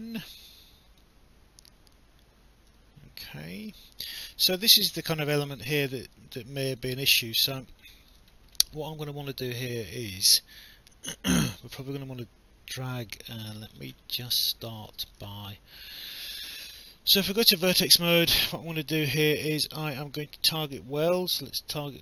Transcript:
Okay, so this is the kind of element here that may be an issue. So what I'm going to want to do here is we're probably going to want to drag, let me just start by, so if I go to vertex mode, what I want to do here is I am going to target wells. Let's target